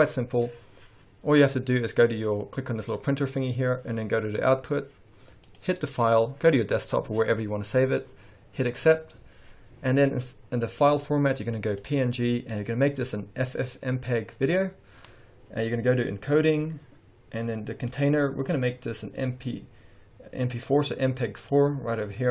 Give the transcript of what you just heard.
Quite simple. All you have to do is click on this little printer thingy here and then go to the output, hit the file, go to your desktop or wherever you want to save it, hit accept, and then in the file format you're going to go PNG and you're going to make this an FFmpeg video. You're going to go to encoding, and then the container, we're going to make this an MP4, so MPEG-4 right over here.